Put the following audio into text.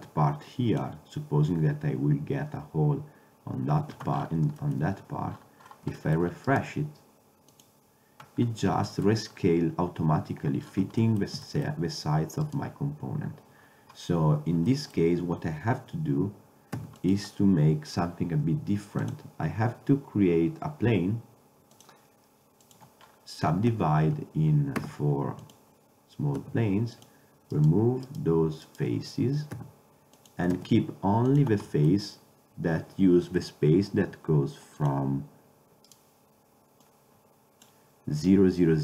part here, supposing that I will get a hole on that part, if I refresh it, it just rescale automatically, fitting the sides of my component. So in this case, what I have to do is to make something a bit different. I have to create a plane, subdivide in 4 small planes, remove those faces, and keep only the face that use the space that goes from 0, 0,